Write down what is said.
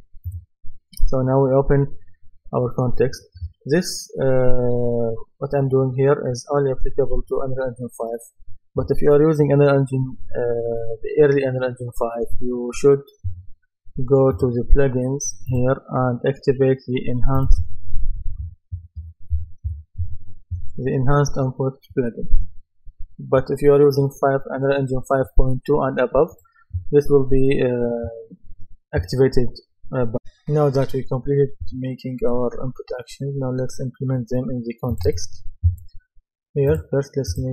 So now we open our context. This what I'm doing here is only applicable to Unreal Engine 5, but if you are using Unreal Engine, the early Unreal Engine 5, you should go to the plugins here and activate the enhanced input plugin. But if you are using Unreal Engine 5.2 and above, this will be activated. Now that we completed making our input actions, now let's implement them in the context. Here, first let's make